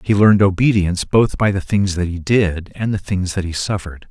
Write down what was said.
He learned obedience both by the things that he did and the things that he suffered.